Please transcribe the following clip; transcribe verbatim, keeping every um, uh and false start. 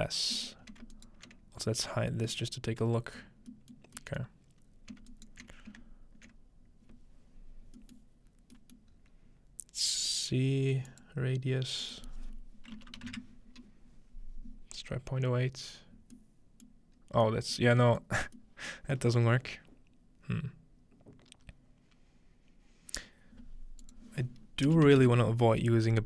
Yes. So let's hide this just to take a look. Okay. C radius. Let's try zero point zero eight. Oh, that's, yeah, no, that doesn't work. Hmm. I do really want to avoid using a